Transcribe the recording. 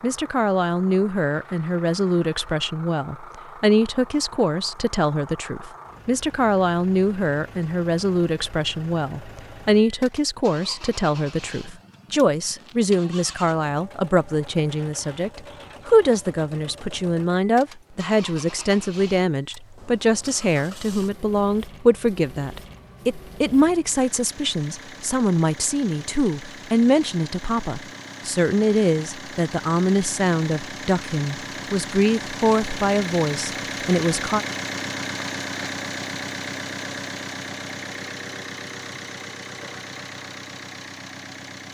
Mr. Carlyle knew her and her resolute expression well, and he took his course to tell her the truth. Mr. Carlyle knew her and her resolute expression well, and he took his course to tell her the truth. "Joyce," resumed Miss Carlyle, abruptly changing the subject, "who does the governess put you in mind of?" The hedge was extensively damaged, but Justice Hare, to whom it belonged, would forgive that. It might excite suspicions. Someone might see me, too, and mention it to Papa. Certain it is that the ominous sound of "duck him" was breathed forth by a voice, and it was caught.